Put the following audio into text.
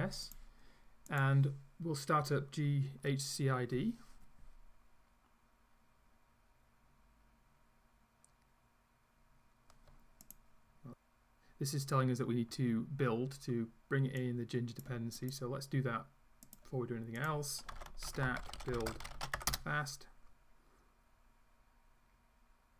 and we'll start up GHCID. This is telling us that we need to build to bring in the Jinja dependency, so let's do that before we do anything else. Stack build fast.